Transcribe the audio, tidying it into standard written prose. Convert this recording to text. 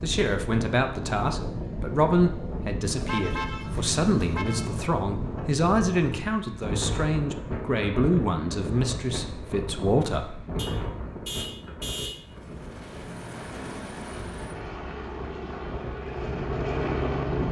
The sheriff went about the task, but Robin had disappeared, for suddenly amidst the throng, his eyes had encountered those strange grey-blue ones of Mistress Fitzwalter.